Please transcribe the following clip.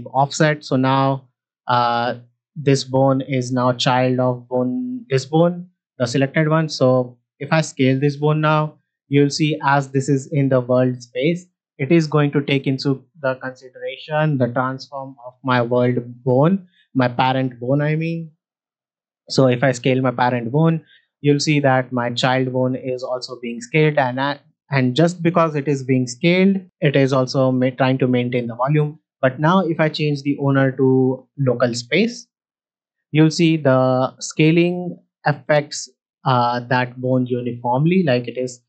offset. So now this bone is now child of this bone, the selected one. So if I scale this bone now, you'll see as this is in the world space, it is going to take into the consideration the transform of my world bone, my parent bone I mean. So if I scale my parent bone, you'll see that my child bone is also being scaled, and just because it is being scaled, it is also trying to maintain the volume. But now if I change the owner to local space, you'll see the scaling affects that bone uniformly, like it is